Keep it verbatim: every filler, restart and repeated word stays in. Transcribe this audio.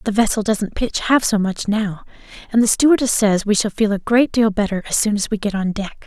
The vessel doesn't pitch half so much now, and the stewardess says we shall feel a great deal better as soon as we get on deck.